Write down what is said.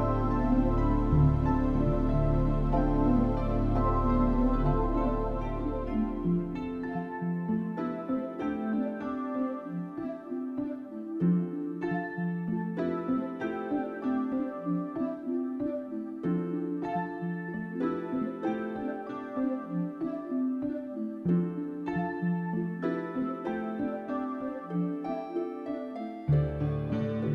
(no speech)